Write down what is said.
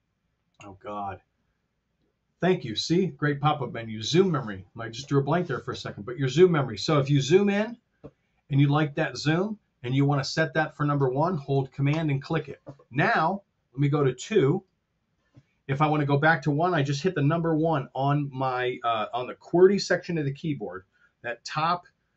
Oh, God. Thank you. See? Great pop-up menu. Zoom memory. I just drew a blank there for a second, but your zoom memory. So if you zoom in and you like that zoom and you want to set that for number 1, hold Command and click it. Now, let me go to 2. If I want to go back to 1, I just hit the number 1 on my on the QWERTY section of the keyboard, that top